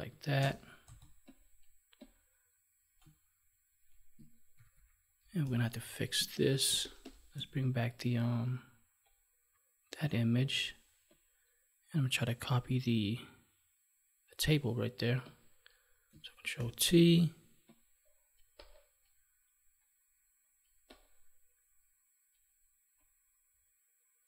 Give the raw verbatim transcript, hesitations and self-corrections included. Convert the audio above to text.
like that. And we're gonna have to fix this. Let's bring back the um that image. And I'm gonna try to copy the, the table right there. So Control T.